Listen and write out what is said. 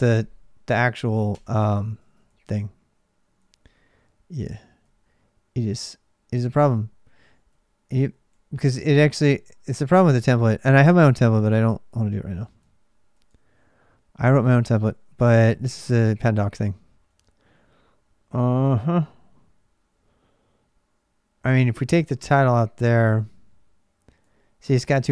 the actual thing. Yeah, it is a problem. Because it's a problem with the template, and I have my own template, but I don't want to do it right now. I wrote my own template, but this is a Pandoc thing. I mean, if we take the title out there, see, it's got two